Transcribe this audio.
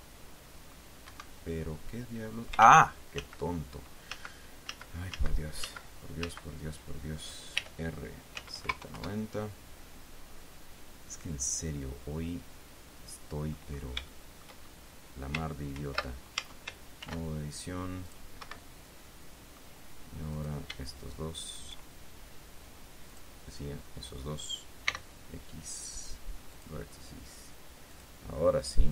Pero qué diablos. ¡Ah! ¡Qué tonto! Ay, por Dios. Por Dios. RZ90. Es que en serio, hoy estoy pero la mar de idiota. Modo de edición. Y ahora estos dos. Así, esos dos. X. Vertices. Ahora sí.